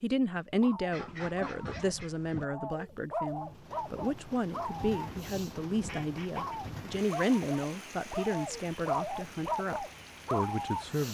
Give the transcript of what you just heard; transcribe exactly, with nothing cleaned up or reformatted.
He didn't have any doubt whatever that this was a member of the blackbird family, but which one it could be he hadn't the least idea. Jenny Wren, though, thought Peter and scampered off to hunt her up. Which had served